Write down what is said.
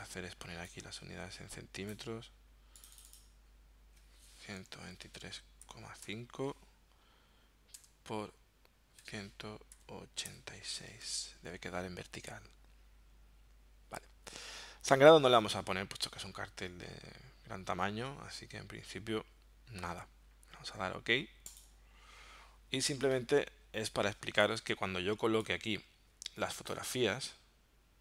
hacer es poner aquí las unidades en centímetros. 123,5 por 186. Debe quedar en vertical. Vale. Sangrado no le vamos a poner, puesto que es un cartel de gran tamaño, así que en principio nada. Vamos a dar OK. Y simplemente es para explicaros que cuando yo coloque aquí las fotografías,